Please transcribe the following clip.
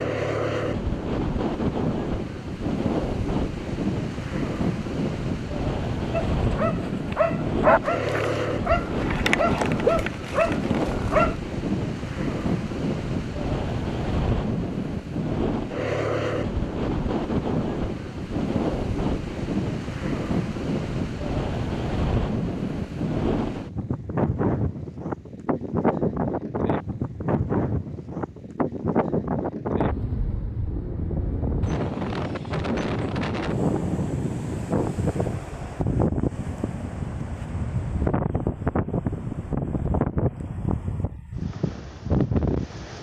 (no speech)